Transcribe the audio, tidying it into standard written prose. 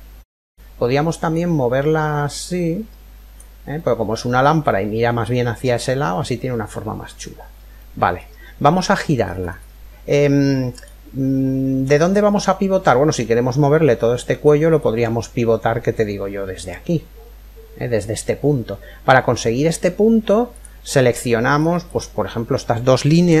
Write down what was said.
Podríamos también moverla así, pero como es una lámpara y mira más bien hacia ese lado, así tiene una forma más chula. Vale, vamos a girarla. ¿De dónde vamos a pivotar? Bueno, si queremos moverle todo este cuello, lo podríamos pivotar, ¿qué te digo yo? Desde aquí, desde este punto. Para conseguir este punto, seleccionamos, pues por ejemplo, estas dos líneas.